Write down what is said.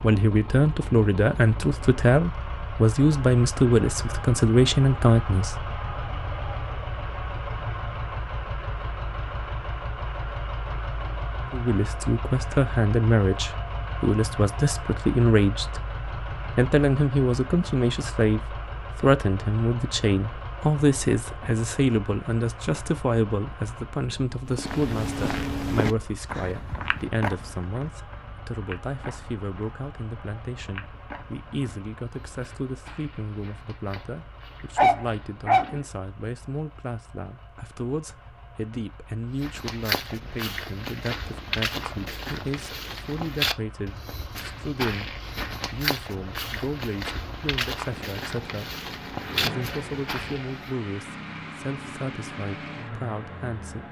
When he returned to Florida, and truth to tell, was used by Mr. Willis with consideration and kindness. Willis to request her hand in marriage. Willis was desperately enraged, and telling him he was a contumacious slave, threatened him with the chain. All this is as assailable and as justifiable as the punishment of the schoolmaster, my worthy squire. At the end of some months, a terrible typhus fever broke out in the plantation. We easily got access to the sleeping room of the planter, which was lighted on the inside by a small glass lamp. Afterwards, a deep and mutual love repaid him the debt of gratitude. He is fully decorated, stood in, uniform, gold-laced, plumed, etc., etc. It is impossible to feel more glorious, self-satisfied, proud, handsome,